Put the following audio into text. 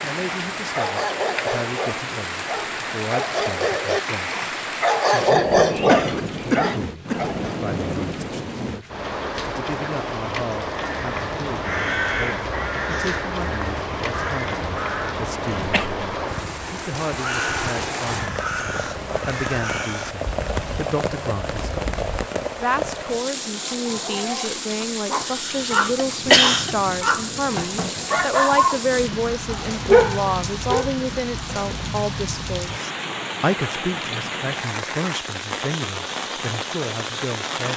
Maybe he decided that with getting money, Boaz started a close friend. He told him that he could kill Chloe by the means of shooting her, after giving her our half and killing her in his home, and taking my leave of God's countenance for stealing money. Mr. Harding was prepared to argue this point, and began to do so, but Dr. Grantly stopped him. Vast chords and singing themes that rang like clusters of little swinging stars, and harmonies that were like the very voice of infinite law, resolving within itself all discords. I could speak to Mr. Franklin's astonishment in genuine, but I'm sure how the girls shared